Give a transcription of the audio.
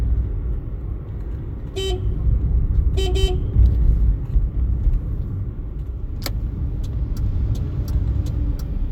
(no speech)